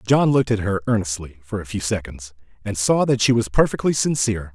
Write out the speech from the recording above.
John looked at her earnestly for a few seconds and saw that she was perfectly sincere.